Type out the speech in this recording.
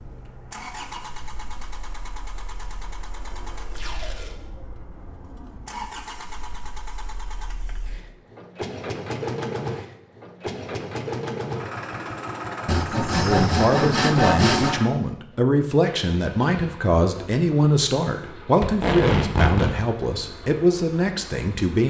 In farthest and length each moment, a reflection that might have caused anyone a start. While two friends, bound and helpless, it was the next thing to being.